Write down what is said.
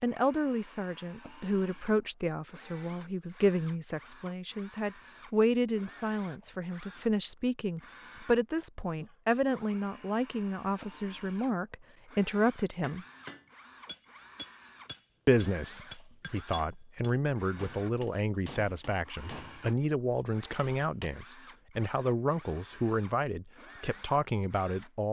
An elderly sergeant who had approached the officer while he was giving these explanations had waited in silence for him to finish speaking, but at this point, evidently not liking the officer's remark, interrupted him. Business, he thought, and remembered with a little angry satisfaction Anita Waldron's coming out dance, and how the Runkles who were invited kept talking about it all